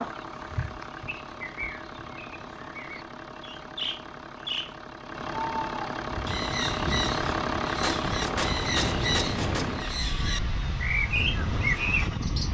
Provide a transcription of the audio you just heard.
(no speech)